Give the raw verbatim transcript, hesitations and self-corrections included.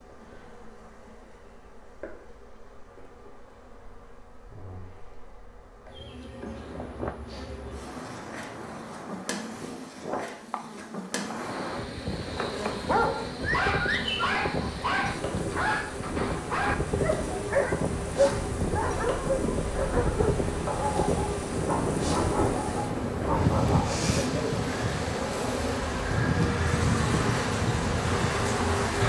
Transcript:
(no speech)